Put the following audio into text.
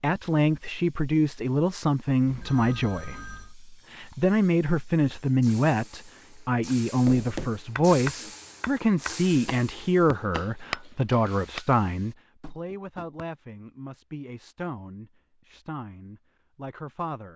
At length she produced a little something, to my joy. Then I made her finish the minuet, i.e., only the first voice. Whoever can see and hear her, the daughter of Stein, play without laughing must be a stone (Stein) like her father.